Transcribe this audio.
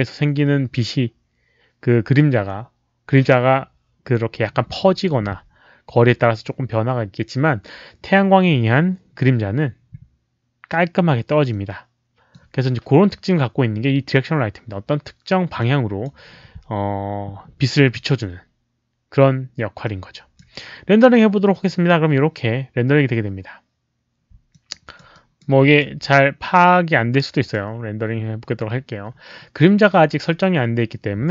에서 생기는 빛이 그 그림자가 그렇게 약간 퍼지거나 거리에 따라서 조금 변화가 있겠지만 태양광에 의한 그림자는 깔끔하게 떨어집니다. 그래서 이제 그런 특징을 갖고 있는 게 이 디렉션 라이트입니다. 어떤 특정 방향으로 빛을 비춰주는 그런 역할인 거죠. 렌더링 해보도록 하겠습니다. 그럼 이렇게 렌더링이 되게 됩니다. 뭐 이게 잘 파악이 안 될 수도 있어요. 렌더링 해보도록 할게요. 그림자가 아직 설정이 안 돼 있기 때문에